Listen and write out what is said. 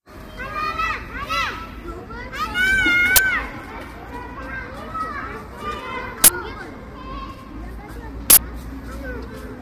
(no speech)